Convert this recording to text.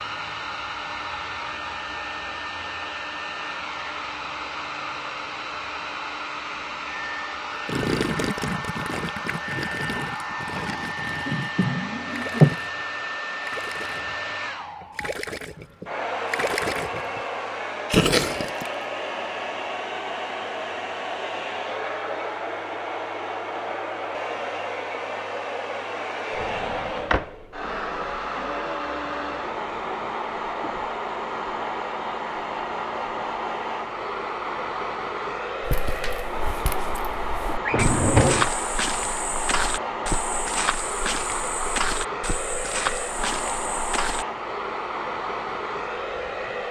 (no speech)